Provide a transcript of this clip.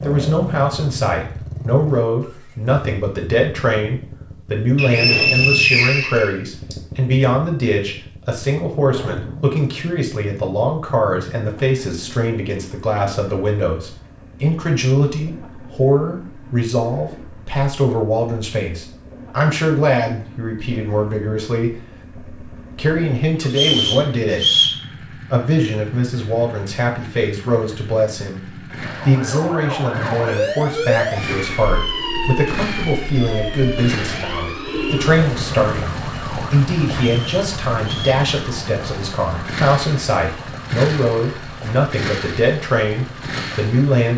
There was no house in sight, no road, nothing but the dead train, the new land of endless shimmering prairies, and beyond the ditch a single horseman looking curiously at the long cars and the faces strained against the glass of the windows. Incredulity, horror, resolve passed over Waldron's face. "I'm sure glad," he repeated more vigorously. "Carrying him today was what did it." A vision of Mrs. Waldron's happy face rose to bless him. The exhilaration of the morning coursed back into his heart, with a comfortable feeling of good business about it. The train was starting. Indeed, he had just time to dash up the steps of his car. House in sight, no road, nothing but the dead train, the new land